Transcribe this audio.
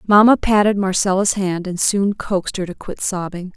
Mama patted Marcella's hand and soon coaxed her to quit sobbing.